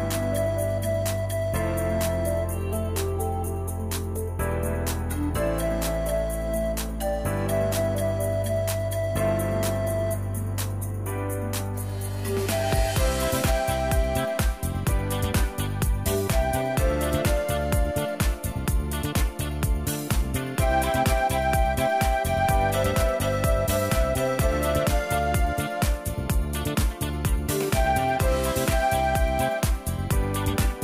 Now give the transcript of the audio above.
(no speech)